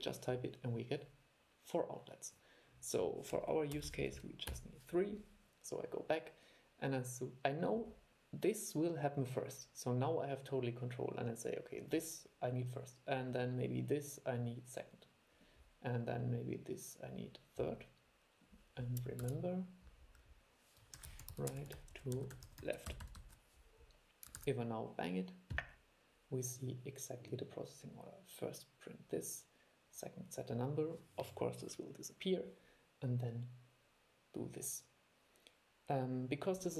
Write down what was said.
just type it and we get 4 outlets. So for our use case, we just need 3. So I go back and I know this will happen first. So now I have totally control and I say, okay, this I need first, and then maybe this I need second, and then maybe this I need third. And remember, right to left. If I now bang it, we see exactly the processing order. First print this, second set a number, of course this will disappear, and then do this. Because this